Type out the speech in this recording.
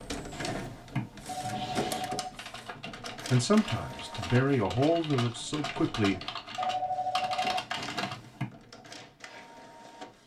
And sometimes to bury a whole village so quickly